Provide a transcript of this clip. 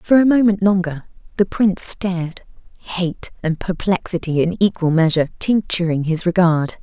For a moment longer, the prince stared, hate and perplexity in equal measure tincturing his regard.